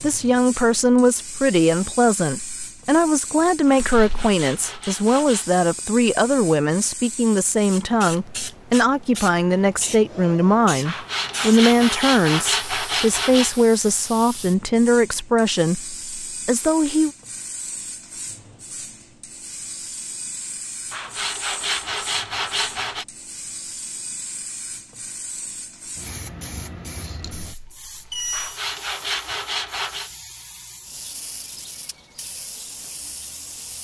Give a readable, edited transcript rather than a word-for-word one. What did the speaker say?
This young person was pretty and pleasant, and I was glad to make her acquaintance, as well as that of 3 other women speaking the same tongue and occupying the next stateroom to mine. When the man turns, his face wears a soft and tender expression, as though he...